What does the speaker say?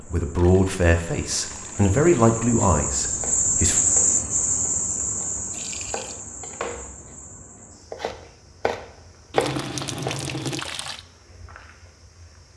with a broad, fair face and very light blue eyes.